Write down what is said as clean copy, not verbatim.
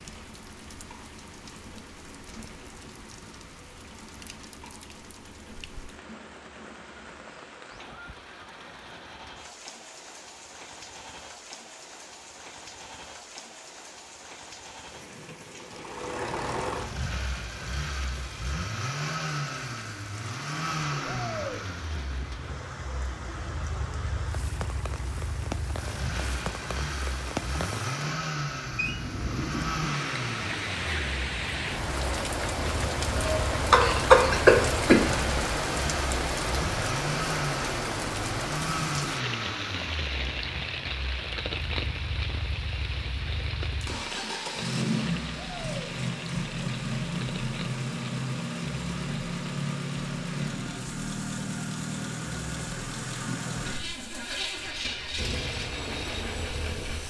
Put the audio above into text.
(no speech)